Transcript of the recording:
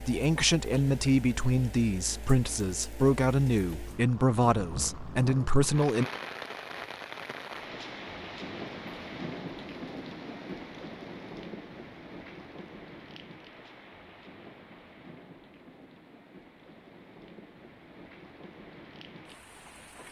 The ancient enmity between these princes broke out anew in bravados and in personal